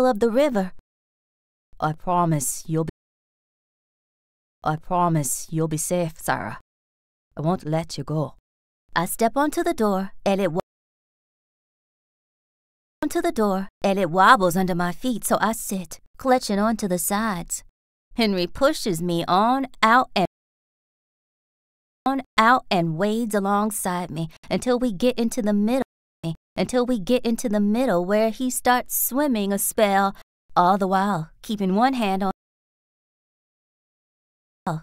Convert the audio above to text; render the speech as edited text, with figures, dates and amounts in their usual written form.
of the river. I promise you'll be safe, Sarah. I won't let you go. I step onto the door and it wobbles under my feet, so I sit, clutching onto the sides. Henry pushes me on out and wades alongside me until we get into the middle where he starts swimming a spell, all the while keeping one hand on